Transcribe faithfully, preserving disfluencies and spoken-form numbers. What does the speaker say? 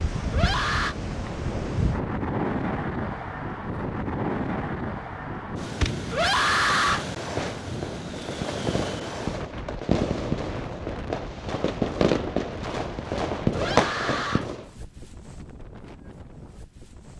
(no speech)